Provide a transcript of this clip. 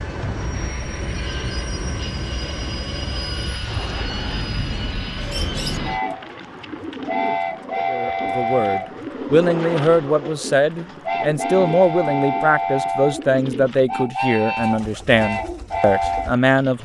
The word, willingly heard what was said, and still more willingly practiced those things that they could hear and understand. A man of